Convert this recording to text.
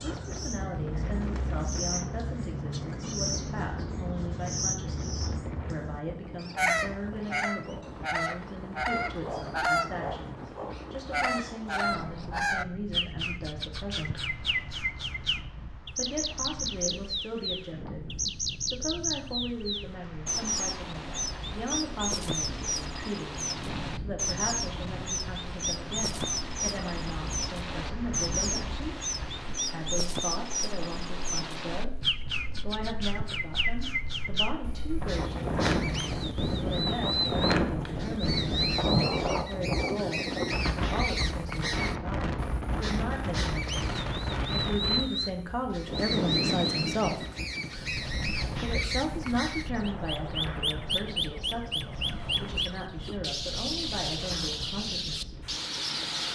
These personalities tend to tell the present existence to what is past only by consciousness, whereby it becomes concerned and accountable, and impute to itself past actions, just upon the same ground and for the same reason as it does the present. But yet possibly it will still be objected. Suppose I wholly lose the memory of some part of myself, beyond the possibility of treating it, so that perhaps I shall never be conscious of it again. Yet am I not the same person that did those actions? Had those thoughts that I once was conscious of? Though I have now forgot them, the body too very changed. What I meant was where its role, all its sensations about it, was not as it would be the same cobbler to everyone besides himself. For itself is not determined by identity or diversity of substance, which it cannot be sure of, but only by identity of consciousness.